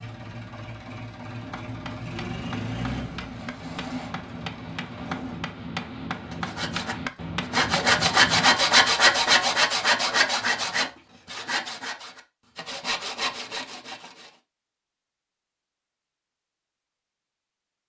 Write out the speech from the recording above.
(no speech)